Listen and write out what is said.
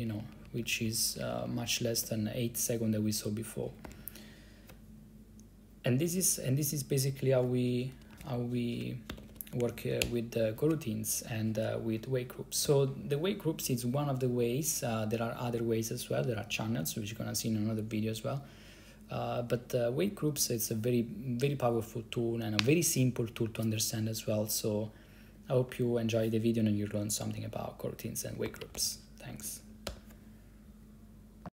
which is much less than 8 seconds that we saw before. And this is basically how we work with the coroutines and with wake groups. So the wake groups is one of the ways. There are other ways as well. There are channels, which you're gonna see in another video as well. But wake groups, it's a very, very powerful tool and a very simple tool to understand as well. So I hope you enjoy the video and you learn something about coroutines and wake groups. Thanks.